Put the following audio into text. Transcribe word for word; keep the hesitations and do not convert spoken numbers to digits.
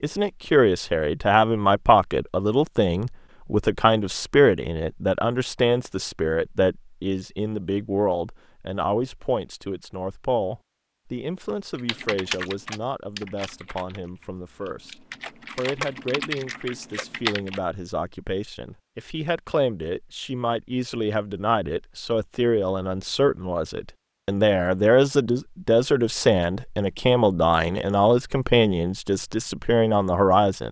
Isn't it curious, Harry, to have in my pocket a little thing with a kind of spirit in it that understands the spirit that is in the big world and always points to its North Pole? The influence of Euphrasia was not of the best upon him from the first, for it had greatly increased this feeling about his occupation. If he had claimed it, she might easily have denied it, so ethereal and uncertain was it. And there, there is a des desert of sand, and a camel dying, and all his companions just disappearing on the horizon.